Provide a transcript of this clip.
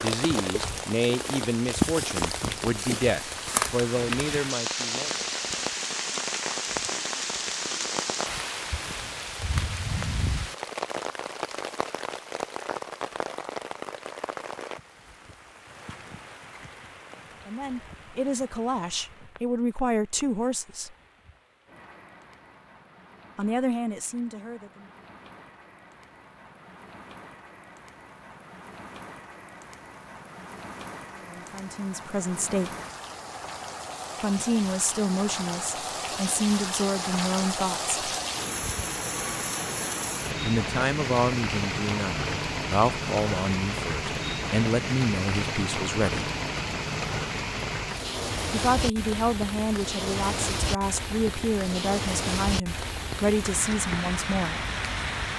disease, nay, even misfortune, would be death, for though neither might be measured. And then, it is a calash. It would require 2 horses. On the other hand, it seemed to her that in Fantine's present state, Fantine was still motionless and seemed absorbed in her own thoughts. In the time of our meeting drew nigh, Ralph called on me first, and let me know his piece was ready. He thought that he beheld the hand which had relaxed its grasp reappear in the darkness behind him, ready to seize him once more.